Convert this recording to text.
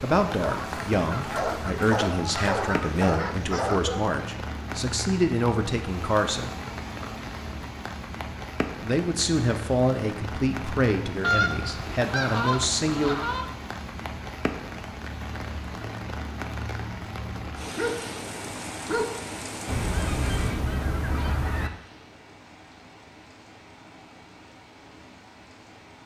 About dark, Young, by urging his half-drunken men into a forced march, succeeded in overtaking Carson. They would soon have fallen a complete prey to their enemies, had not a most singular...